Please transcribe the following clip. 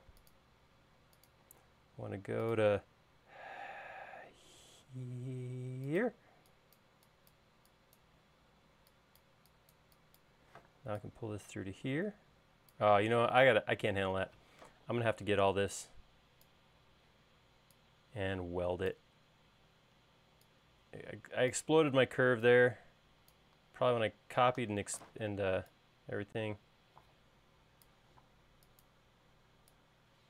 I want to go to here. Now I can pull this through to here. Oh, you know what? I can't handle that. I'm gonna have to get all this and weld it. I exploded my curve there. Probably when I copied and everything.